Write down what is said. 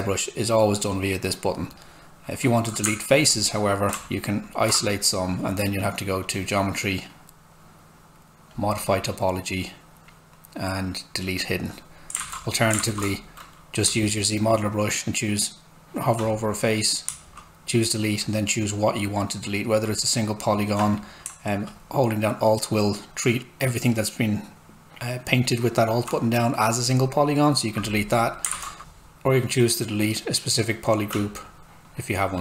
brush is always done via this button. If you want to delete faces, however, you can isolate some, and then you'll have to go to Geometry, Modify Topology, and Delete Hidden. Alternatively, just use your ZModeler brush and hover over a face, choose Delete, and then choose what you want to delete, whether it's a single polygon. Holding down Alt will treat everything that's been painted with that Alt button down as a single polygon, so you can delete that, or you can choose to delete a specific polygroup if you have one.